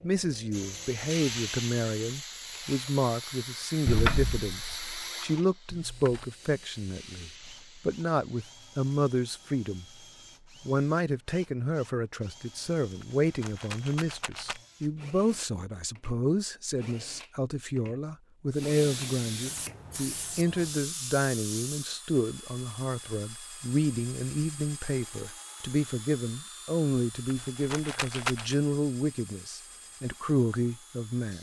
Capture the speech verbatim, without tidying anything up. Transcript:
Missus Yule's behaviour to Marian was marked with a singular diffidence. She looked and spoke affectionately, but not with a mother's freedom. One might have taken her for a trusted servant, waiting upon her mistress. "You both saw it, I suppose," said Miss Altifiorla, with an air of grandeur. He entered the dining room and stood on the hearthrug, reading an evening paper, to be forgiven, only to be forgiven because of the general wickedness and cruelty of man.